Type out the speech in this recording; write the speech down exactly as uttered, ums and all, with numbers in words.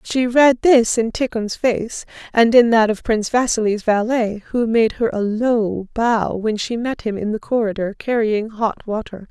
She read this in Tikhon's face, and in that of Prince Vasily's valet, who made her a low bow when she met him in the corridor carrying hot water.